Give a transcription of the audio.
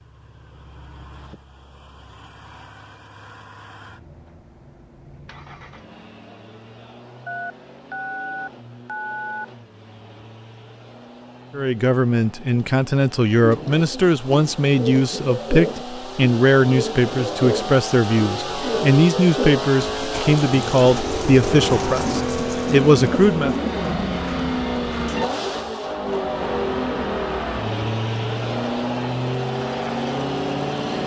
A government in continental Europe, ministers once made use of picked and rare newspapers to express their views, and these newspapers came to be called the official press. It was a crude method.